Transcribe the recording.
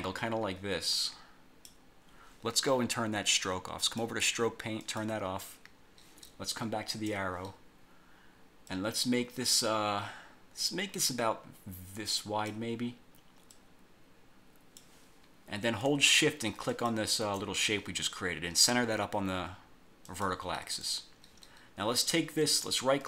kind of like this. Let's go and turn that stroke off. So come over to stroke paint, turn that off. Let's come back to the arrow, and let's make this about this wide maybe. And then hold Shift and click on this little shape we just created and center that up on the vertical axis. Now let's take this, let's right